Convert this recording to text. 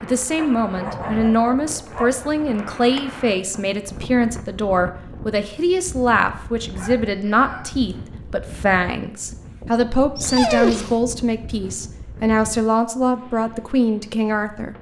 At the same moment, an enormous, bristling, and clayey face made its appearance at the door, with a hideous laugh which exhibited not teeth, but fangs. How the Pope sent down his bulls to make peace, and how Sir Launcelot brought the Queen to King Arthur.